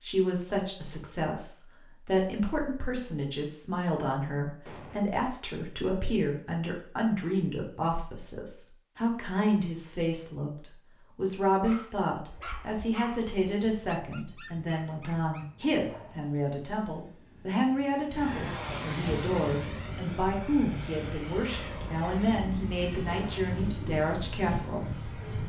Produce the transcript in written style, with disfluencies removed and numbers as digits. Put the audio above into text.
She was such a success that important personages smiled on her and asked her to appear under undreamed-of auspices. How kind his face looked, was Robin's thought as he hesitated a second and then went on. His Henrietta Temple, the Henrietta Temple whom he adored and by whom he had been worshipped. Now and then he made the night journey to Darreuch Castle,